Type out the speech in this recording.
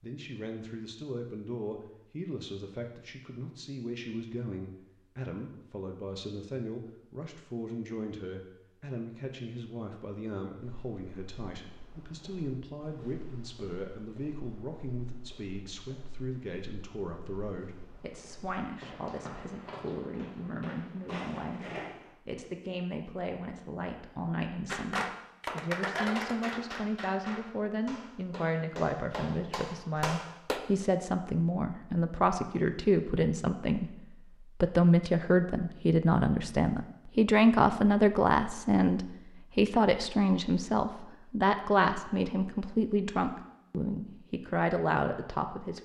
Then she ran through the still open door, heedless of the fact that she could not see where she was going. Adam, followed by Sir Nathaniel, rushed forward and joined her, Adam catching his wife by the arm and holding her tight. The postillion plied whip and spur, and the vehicle, rocking with its speed, swept through the gate and tore up the road. "It's swinish, all this peasant foolery," he murmured, moving away. "It's the game they play when it's light all night in summer." "Have you ever seen so much as 20,000 before then?" inquired Nikolai Parfenovitch with a smile. He said something more, and the prosecutor too put in something. But though Mitya heard them, he did not understand them. He drank off another glass, and he thought it strange himself. That glass made him completely drunk. He cried aloud at the top of his